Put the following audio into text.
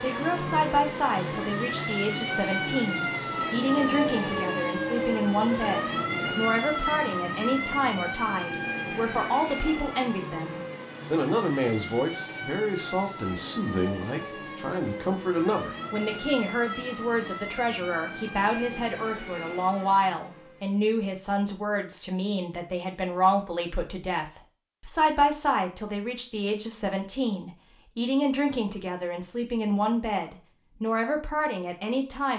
They grew up side by side till they reached the age of 17, eating and drinking together and sleeping in one bed, nor ever parting at any time or tide, wherefore all the people envied them. Then another man's voice, very soft and soothing like, trying to comfort another. When the king heard these words of the treasurer, he bowed his head earthward a long while, and knew his son's words to mean that they had been wrongfully put to death. Side by side till they reached the age of 17, eating and drinking together and sleeping in one bed, nor ever parting at any time